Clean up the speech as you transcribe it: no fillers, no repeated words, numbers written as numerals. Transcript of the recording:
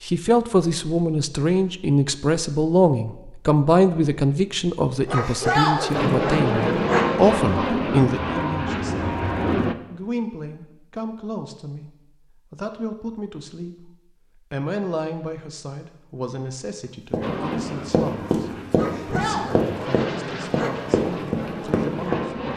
He felt for this woman a strange, inexpressible longing, combined with a conviction of the impossibility of attaining. Often, in the evening, she said, "Gwynplaine, come close to me. That will put me to sleep." A man lying by her side was a necessity to her innocent slumbers.